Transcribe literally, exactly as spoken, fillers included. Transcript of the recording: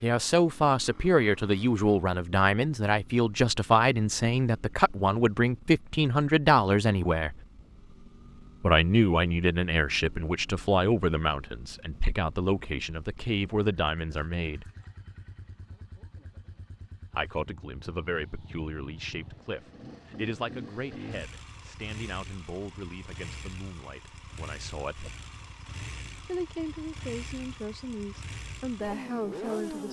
They are so far superior to the usual run of diamonds that I feel justified in saying that the cut one would bring fifteen hundred dollars anywhere. But I knew I needed an airship in which to fly over the mountains and pick out the location of the cave where the diamonds are made. I caught a glimpse of a very peculiarly shaped cliff. It is like a great head, standing out in bold relief against the moonlight when I saw it. Then I came to the face and threw some leaves. From there, Harold fell into the